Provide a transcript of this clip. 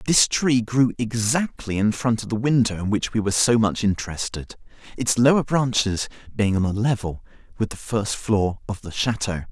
This tree grew exactly in front of the window in which we were so much interested, its lower branches being on a level with the first floor of the chateau.